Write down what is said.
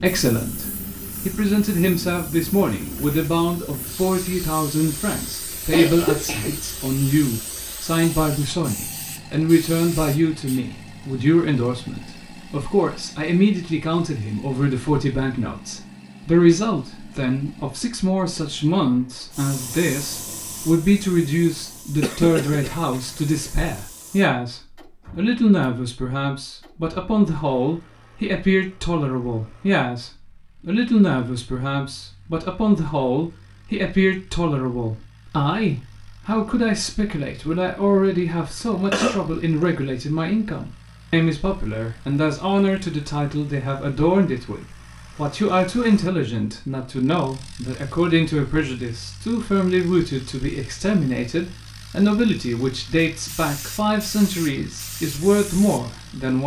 Excellent. He presented himself this morning with a bond of 40,000 francs, payable at sight on you, signed by Busoni, and returned by you to me, with your endorsement. Of course, I immediately counted him over the 40 banknotes. The result, then, of 6 more such months as this would be to reduce the third-rate house to despair. Yes, a little nervous perhaps, but upon the whole, he appeared tolerable. Yes, a little nervous perhaps, but upon the whole, he appeared tolerable. I? How could I speculate when I already have so much trouble in regulating my income? My name is popular, and does honor to the title they have adorned it with. But you are too intelligent not to know that according to a prejudice too firmly rooted to be exterminated, a nobility which dates back 5 centuries is worth more than